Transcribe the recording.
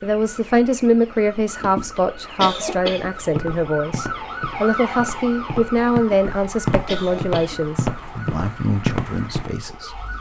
There was the faintest mimicry of his half-Scotch, half-Australian accent in her voice, a little husky, with now and then unsuspected modulations. Laughing children's faces.